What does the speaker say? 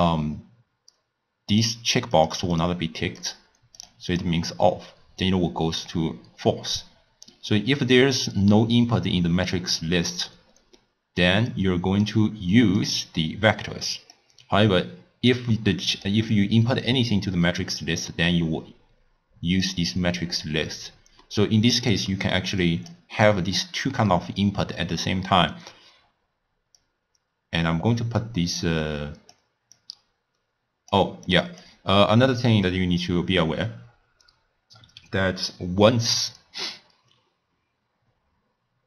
this checkbox will not be ticked, so it means off. Then it will go to false. So if there's no input in the matrix list, then you're going to use the vectors. However, if you input anything to the matrix list, then you will use this matrix list. So in this case, you can actually have these two kind of input at the same time. And I'm going to put this. Another thing that you need to be aware that once